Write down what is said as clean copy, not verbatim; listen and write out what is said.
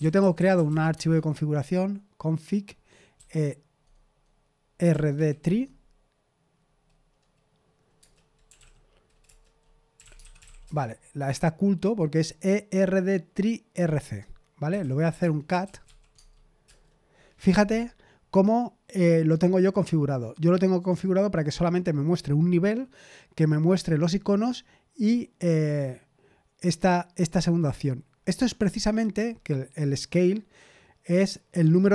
yo tengo creado un archivo de configuración, config rdtree. Vale, está oculto porque es erdtree-rc, ¿vale? Le voy a hacer un cat. Fíjate cómo lo tengo yo configurado. Yo lo tengo configurado para que solamente me muestre un nivel, que me muestre los iconos y esta segunda opción. Esto es precisamente que el scale es el número